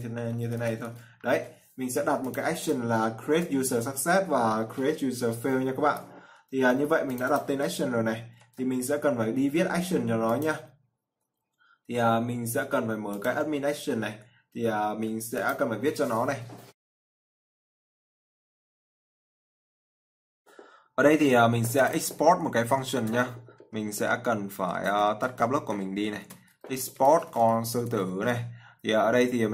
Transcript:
như thế này thôi. Đấy, mình sẽ đặt một cái action là create user success và create user fail nha các bạn. Thì như vậy mình đã đặt tên action rồi này, thì mình sẽ cần phải đi viết action cho nó nha. Thì mình sẽ cần phải mở cái admin action này, thì mình sẽ cần phải viết cho nó này. Ở đây thì mình sẽ export một cái function nha. Mình sẽ cần phải tắt caps lock của mình đi này, export con sư tử này. Thì ở đây thì